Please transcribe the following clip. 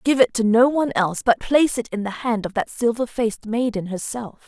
Give it to no one else, but place it in the hand of that silver-faced maiden herself.